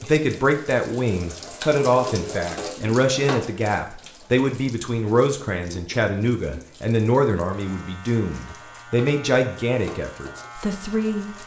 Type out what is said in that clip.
If they could break that wing, cut it off in fact, and rush in at the gap, they would be between Rosecrans and Chattanooga, and the Northern Army would be doomed. They made gigantic efforts. The three